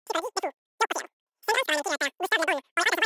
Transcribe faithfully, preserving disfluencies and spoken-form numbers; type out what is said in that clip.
(no speech)